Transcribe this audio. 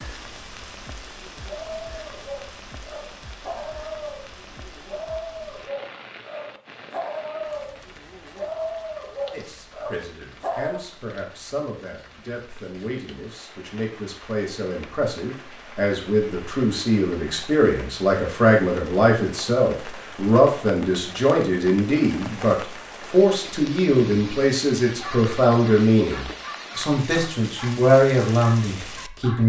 President. Hence, perhaps some of that depth and weightiness which make this play so impressive, as with the true seal of experience, like a fragment of life itself, rough and disjointed indeed, but forced to yield in places its profounder meaning. Sånt bäst, you wary of Landy, keeping